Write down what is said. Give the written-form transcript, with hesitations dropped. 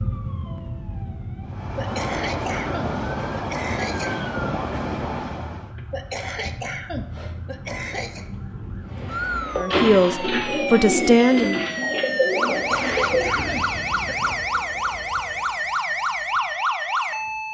Our heels for to stand.